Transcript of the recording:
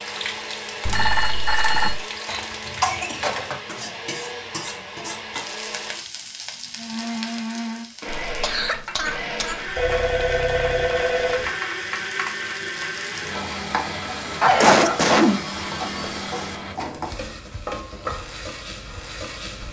(no speech)